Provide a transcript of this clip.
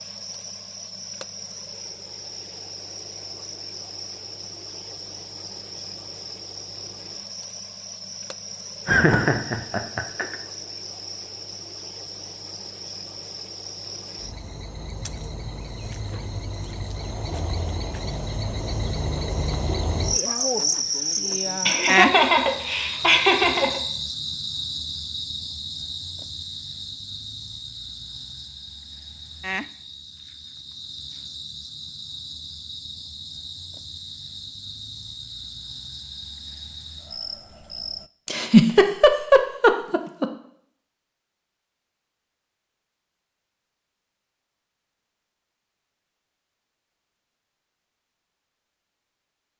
(no speech)